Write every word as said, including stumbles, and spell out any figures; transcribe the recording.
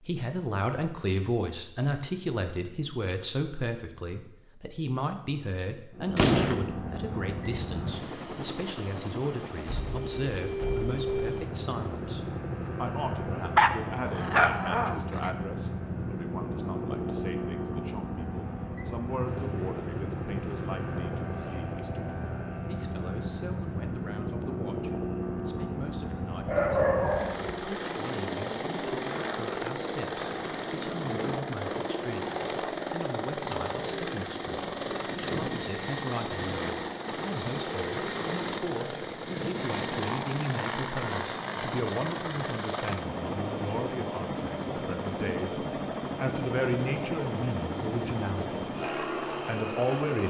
He had a loud and clear voice, and articulated his words so perfectly that he might be heard and understood at a great distance, especially as his auditories observed a most perfect silence. I ought perhaps to have added at Manchester address, but one does not like to say things that shock people, some words of warning against painters likely to mislead the student. These fellows seldom went the rounds of the watch, but spent most of the night eating. Each one evening we took our court-house steps, which are in the middle of Market Street, and on the west side of Second Street, which are opposite at right angles, our host hall, and of course we gave way to anything he may propose. To be a wonderful misunderstanding among the majority of architects of the present day, as to the very nature and meaning of originality, and of all wherein